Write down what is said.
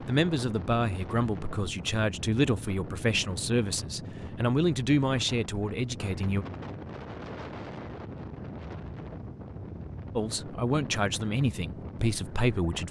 The members of the bar here grumble because you charge too little for your professional services, and I'm willing to do my share toward educating you. I won't charge them anything, a piece of paper which